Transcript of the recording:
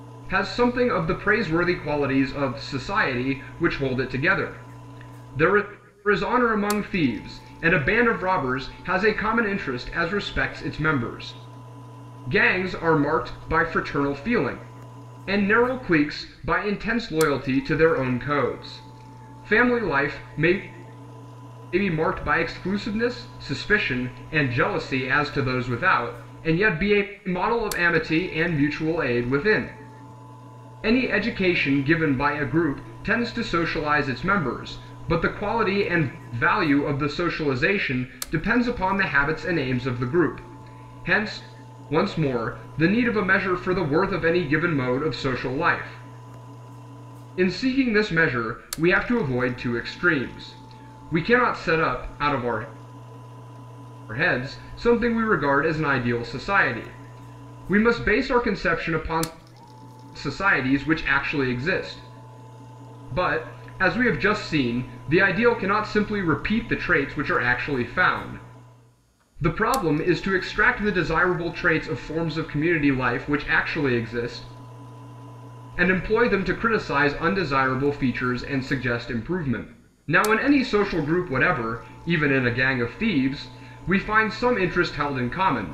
has something of the praiseworthy qualities of society which hold it together. There is honor among thieves, and a band of robbers has a common interest as respects its members. Gangs are marked by fraternal feeling, and narrow cliques by intense loyalty to their own codes. Family life may be marked by exclusiveness, suspicion, and jealousy as to those without, and yet be a model of amity and mutual aid within. Any education given by a group tends to socialize its members, but the quality and value of the socialization depends upon the habits and aims of the group. Hence, once more, the need of a measure for the worth of any given mode of social life. In seeking this measure, we have to avoid two extremes. We cannot set up, out of our heads, something we regard as an ideal society. We must base our conception upon societies which actually exist. But, as we have just seen, the ideal cannot simply repeat the traits which are actually found. The problem is to extract the desirable traits of forms of community life which actually exist, and employ them to criticize undesirable features and suggest improvement. Now, in any social group whatever, even in a gang of thieves, we find some interest held in common.